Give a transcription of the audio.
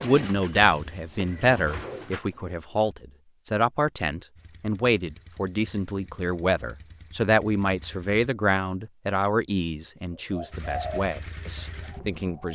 would no doubt have been better if we could have halted, set up our tent, and waited for decently clear weather, so that we might survey the ground at our ease and choose the best way. Thinking